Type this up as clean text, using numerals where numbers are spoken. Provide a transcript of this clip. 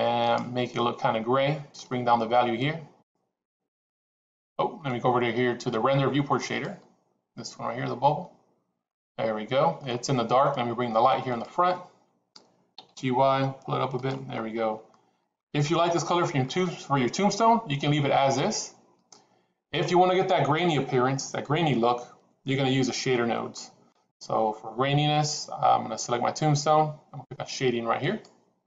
make it look kind of gray. Just bring down the value here. Oh, let me go over here to the render viewport shader. This one right here, the bubble. There we go. It's in the dark. Let me bring the light here in the front. GY, pull it up a bit. There we go. If you like this color for your tombstone, you can leave it as is. If you want to get that grainy appearance, that grainy look, you're going to use the shader nodes. So for graininess, I'm going to select my tombstone. I'm going to click on shading right here.